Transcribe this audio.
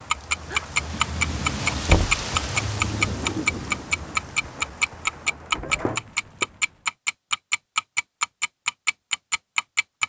(no speech)